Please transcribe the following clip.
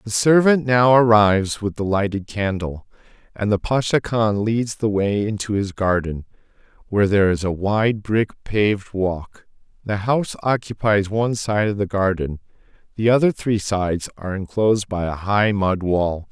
The servant now arrives with the lighted candle, and the Pasha Khan leads the way into his garden, where there is a wide brick-paved walk. The house occupies one side of the garden. The other 3 sides are enclosed by a high mud wall.